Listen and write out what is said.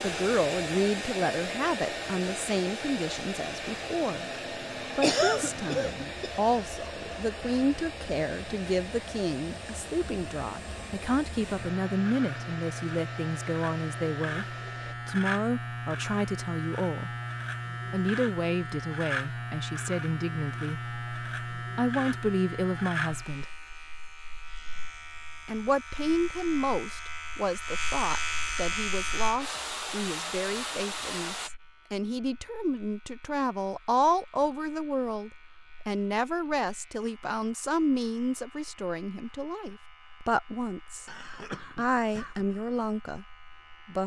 The girl agreed to let her have it on the same conditions as before. But this time, also, the queen took care to give the king a sleeping draught. I can't keep up another minute unless you let things go on as they were. Tomorrow, I'll try to tell you all. Anita waved it away, and she said indignantly, I won't believe ill of my husband. And what pained him most was the thought that he was lost in his very faithfulness, and he determined to travel all over the world and never rest till he found some means of restoring him to life. But once, I am your Lanka,